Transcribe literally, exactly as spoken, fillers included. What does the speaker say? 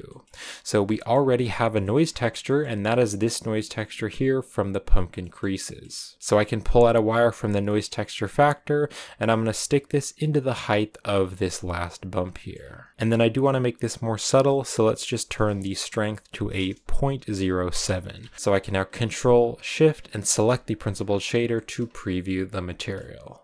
So we already have a noise texture, and that is this noise texture here from the pumpkin creases. So I can pull out a wire from the noise texture factor, and I'm going to stick this into the height of this last bump here. And then I do want to make this more subtle, so let's just turn the strength to a zero point zero seven. So I can now control shift and select the principled shader to preview the material.